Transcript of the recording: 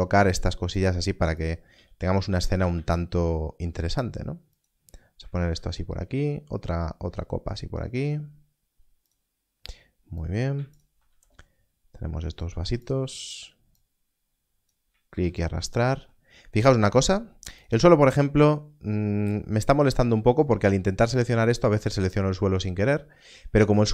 colocar estas cosillas así para que tengamos una escena un tanto interesante, ¿no? Vamos a poner esto así por aquí, otra copa así por aquí. Muy bien. Tenemos estos vasitos. Clic y arrastrar. Fijaos una cosa. El suelo, por ejemplo, me está molestando un poco porque al intentar seleccionar esto a veces selecciono el suelo sin querer, pero como el